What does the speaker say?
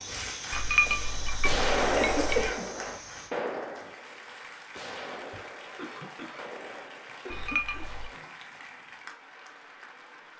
(no speech)